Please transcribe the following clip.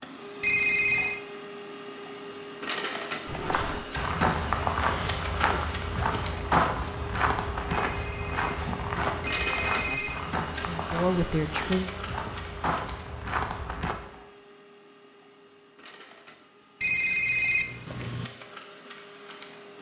More with their tree.